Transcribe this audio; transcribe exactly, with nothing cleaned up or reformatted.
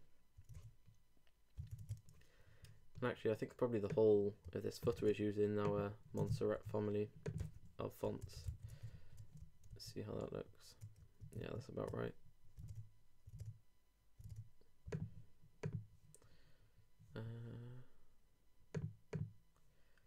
And actually I think probably the whole of this footer is using our Montserrat family of fonts. Let's see how that looks. Yeah, that's about right. Uh,